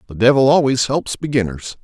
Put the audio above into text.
The devil always helps beginners.